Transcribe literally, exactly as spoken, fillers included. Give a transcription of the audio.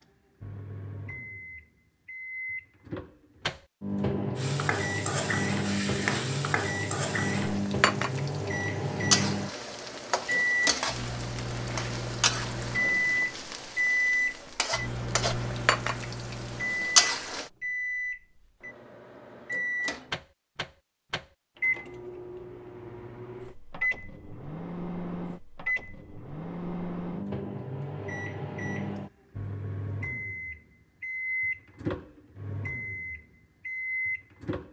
(no speech)